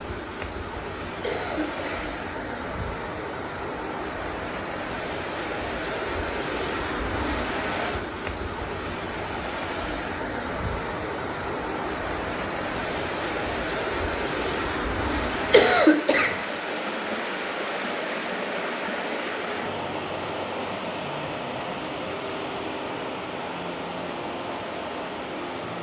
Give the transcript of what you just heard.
(no speech)